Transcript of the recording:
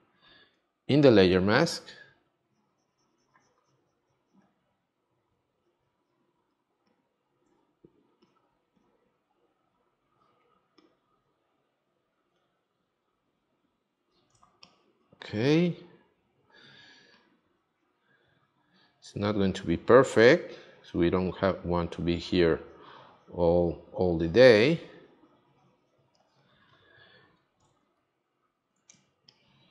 In the layer mask, okay, it's not going to be perfect, so we don't want to be here all the day.